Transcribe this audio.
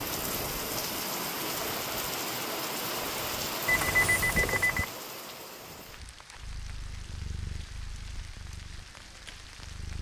(no speech)